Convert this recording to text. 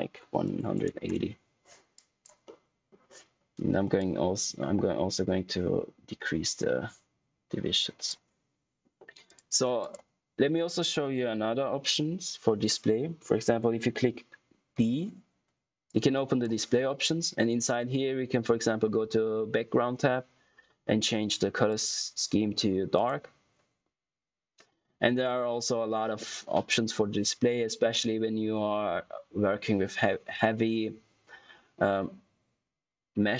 like 180. And I'm also going to decrease the divisions. So let me also show you another options for display. For example, if you click B, you can open the display options, and inside here we can, for example, go to background tab and change the color scheme to dark. And there are also a lot of options for display, especially when you are working with heavy mesh